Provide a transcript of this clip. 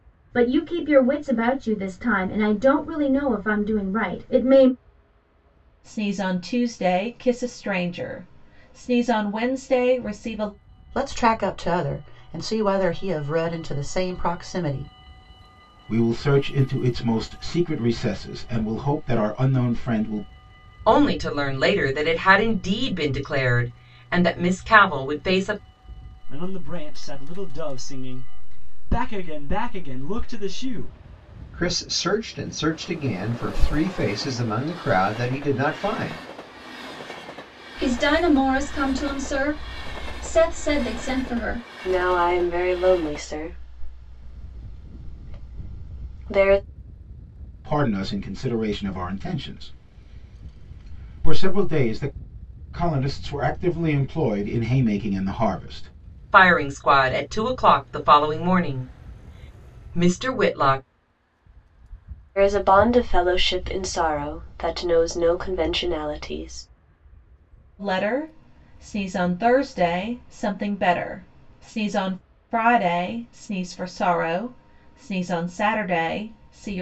But you keep your wits about you this time, and I don't really know if I'm doing right. It may sneeze on Tuesday, kiss a stranger. Sneeze on Wednesday, receive a... Let's track up t'other and see whether he have read into the same proximity. We will search into its most secret recesses, and will hope that our unknown friend will... Only to learn later that it had indeed been declared, and that Miss Cavell would face a... And on the branch sat a little dove singing, back again, look to the shoe. Chris searched and searched again for 3 faces among the crowd that he did not find. Is Dinah Morris come to him, sir? Seth said they'd sent for her. Now I am very lonely, sir. There... Pardon us in consideration of our intentions. For several days the colonists were actively employed in haymaking and the harvest. Firing squad at 2 o'clock the following morning. Mr. Whitlock. There is a bond of fellowship in sorrow that knows no conventionalities. Letter. Sneeze on Thursday, something better. Sneeze on Friday, sneeze for sorrow. Sneeze on Saturday,